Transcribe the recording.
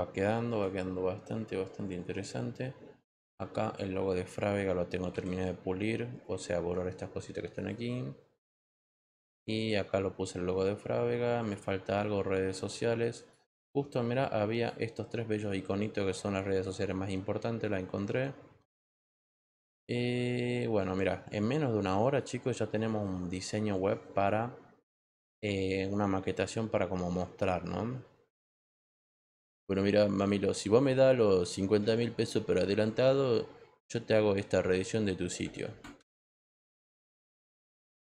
Va quedando bastante interesante. Acá el logo de Frávega lo tengo terminado de pulir, o sea, borrar estas cositas que están aquí. Y acá lo puse el logo de Frávega. Me falta algo, redes sociales. Justo, mira, había estos 3 bellos iconitos que son las redes sociales más importantes, la encontré. Bueno, mira, en menos de una hora, chicos, ya tenemos un diseño web para una maquetación para como mostrar, ¿no? Bueno, mira, Mamilo, si vos me das los 50.000 pesos por adelantado, yo te hago esta reedición de tu sitio.